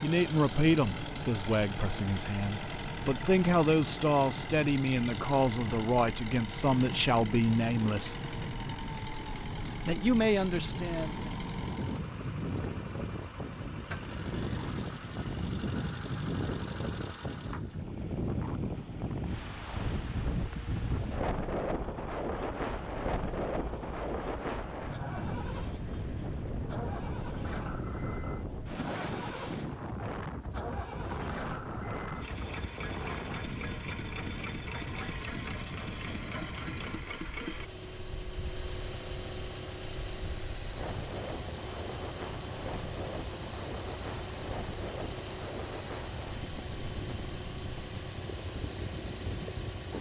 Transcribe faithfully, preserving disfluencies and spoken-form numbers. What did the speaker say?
"You needn't repeat 'em," says Wegg, pressing his hand, "but think how those stars steady me in the cause of the right against some that shall be nameless." "That you may understand."